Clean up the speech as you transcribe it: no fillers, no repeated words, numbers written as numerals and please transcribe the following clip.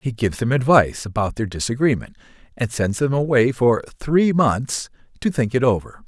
He gives them advice about their disagreement and sends them away for 3 months to think it over.